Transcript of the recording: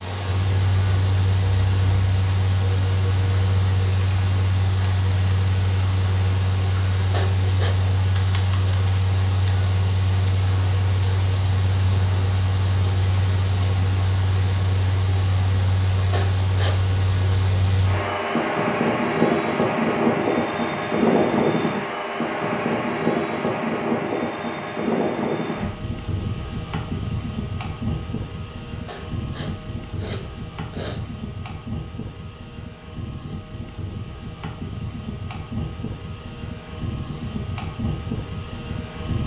(no speech)